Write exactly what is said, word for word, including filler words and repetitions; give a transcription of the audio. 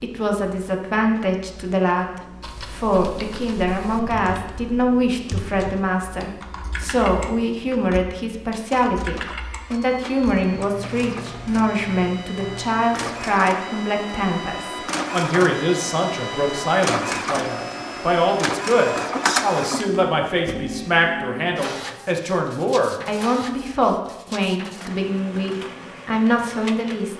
It was a disadvantage to the lad, for the kinder among us did not wish to fret the master, so we humoured his partiality, and that humouring was rich nourishment to the child's pride and black tempers. On hearing this, Sancho broke silence and cried out, "By all that's good, I'll as soon let my face be smacked or handled as turned Moor." "I won't be fault, Queen, to begin with. I'm not so in the least.